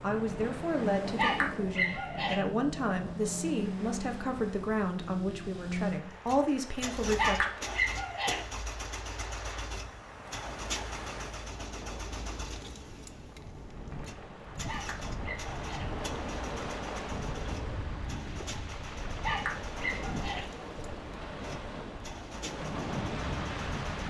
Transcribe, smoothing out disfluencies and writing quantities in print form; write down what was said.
I was therefore led to the conclusion that at one time the sea must have covered the ground on which we were treading. All these painful reflections.